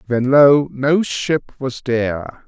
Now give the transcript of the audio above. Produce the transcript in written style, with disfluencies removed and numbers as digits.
when lo, no ship was there.